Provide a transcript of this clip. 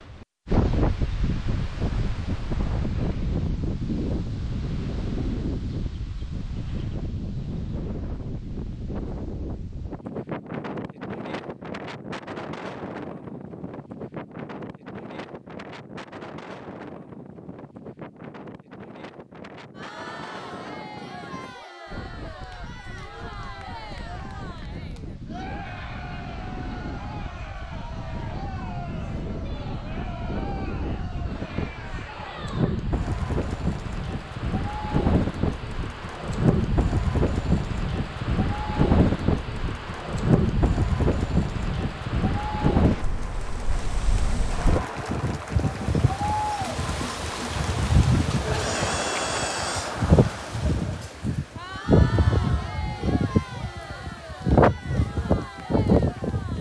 (no speech)